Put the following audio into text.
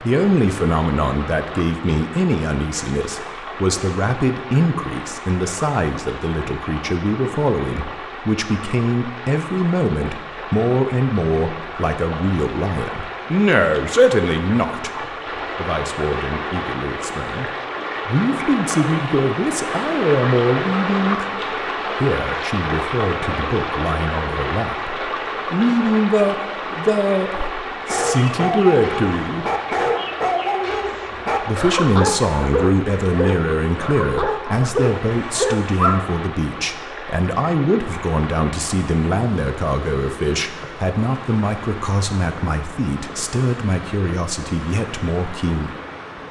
The only phenomenon that gave me any uneasiness was the rapid increase in the size of the little creature we were following, which became every moment more and more like a real lion. "No, certainly not," the Vice Warden eagerly explained. "Reflex of this I am all reading." Here she referred to the book lying on her lap. "Reading the City Directory." The fisherman's song grew ever nearer and clearer as their boat stood in for the beach, and I would have gone down to see them land their cargo of fish had not the microcosm at my feet stirred my curiosity yet more keen.